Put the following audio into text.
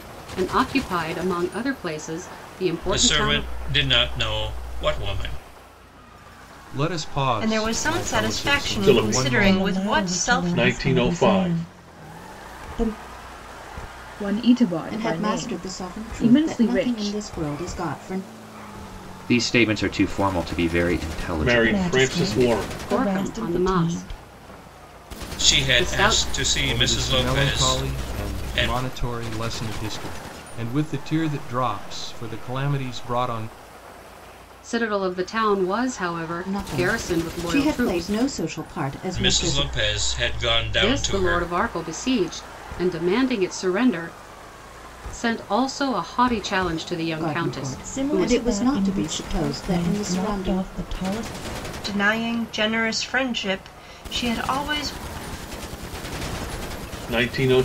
and occupied, among other places, the important town. The servant did not know what woman. Let us pause. And there was some satisfaction in considering with what selflessness 1905. One Ichabod and have mastered the sovereign truth immensely that nothing in this world is God for. These statements are too formal to be very intelligent. Married Francis Warren. Gorkham on the Moss. She had asked to see Mrs. Lopez. And monetary lesson of history. And with the tear that drops for the calamities brought on. Citadel of the town was, however, garrisoned with loyal troops. She had played no social part as Mrs. Lopez had gone down to her. The Lord of Arkell besieged, and demanding its surrender, sent also a haughty challenge to the young countess. And it was not to be supposed that in the surrounding, denying generous friendship, she had always 1902